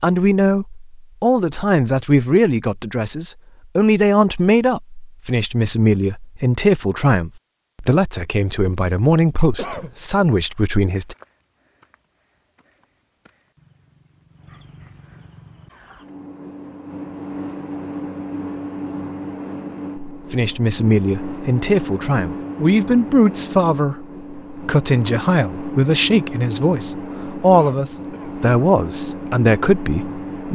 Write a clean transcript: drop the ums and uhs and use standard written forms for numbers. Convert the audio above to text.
And we know all the time that we've really got the dresses, only they aren't made up," finished Miss Amelia in tearful triumph. The letter came to him by the morning post, sandwiched between his teeth. Finished Miss Amelia in tearful triumph. "We've been brutes, father," cut in Jehiel with a shake in his voice. "All of us." There was, and there could be,